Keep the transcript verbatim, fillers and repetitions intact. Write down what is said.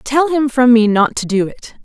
Tell him from me not to do it.